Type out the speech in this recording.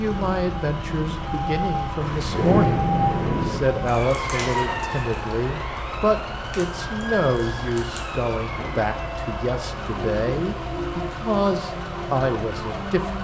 my adventures beginning from this morning," said Alice a little timidly, "but it's no use going back to yesterday, because I was a different